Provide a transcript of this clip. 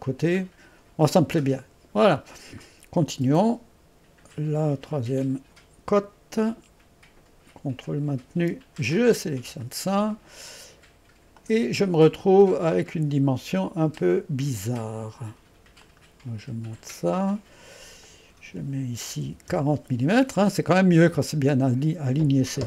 côté. Oh, ça me plaît bien. Voilà. Continuons. La troisième cote. Contrôle maintenu. Je sélectionne ça. Et je me retrouve avec une dimension un peu bizarre. Je monte ça. Je mets ici 40 mm. Hein, c'est quand même mieux quand c'est bien aligné.